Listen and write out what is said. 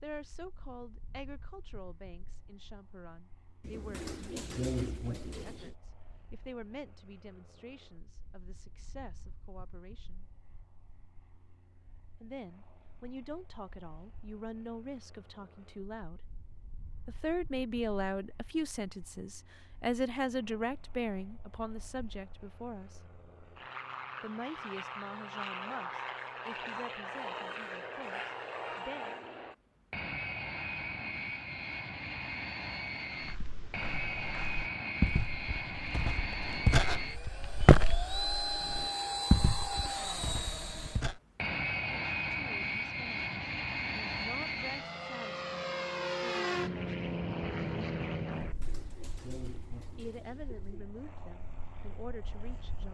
There are so-called agricultural banks in Champaran. They work with efforts, if they were meant to be demonstrations of the success of cooperation. And then, when you don't talk at all, you run no risk of talking too loud. The third may be allowed a few sentences, as it has a direct bearing upon the subject before us. The mightiest Mahajan must, if he represent an evil force, beg. He had evidently removed them in order to reach Jean.